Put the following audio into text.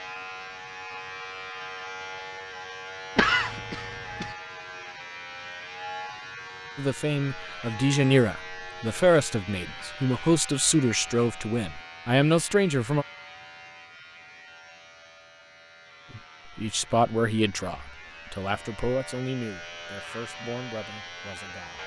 The fame of Deianira, the fairest of maidens, whom a host of suitors strove to win. I am no stranger from each spot where he had trod, till after poets only knew their firstborn brother was a god.